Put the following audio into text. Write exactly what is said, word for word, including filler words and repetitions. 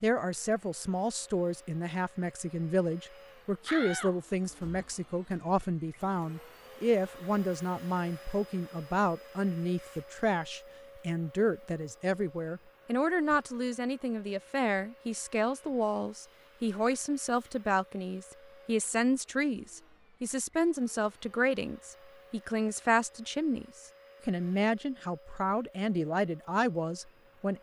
There are several small stores in the half-Mexican village where curious little things from Mexico can often be found if one does not mind poking about underneath the trash and dirt that is everywhere. In order not to lose anything of the affair, he scales the walls, he hoists himself to balconies, he ascends trees, he suspends himself to gratings, he clings fast to chimneys. You can imagine how proud and delighted I was when